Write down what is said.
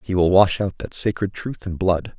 He will wash out that sacred truth in blood.